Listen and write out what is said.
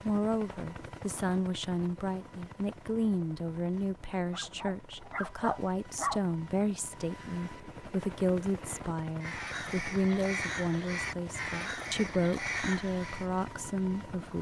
Moreover, the sun was shining brightly, and it gleamed over a new parish church of cut white stone, very stately, with a gilded spire, with windows of wondrous lacework. She broke into a paroxysm of weeping.